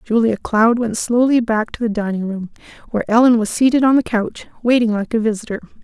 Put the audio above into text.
Julia Cloud went slowly back to the dining room, where Ellen was seated on the couch, waiting like a visitor.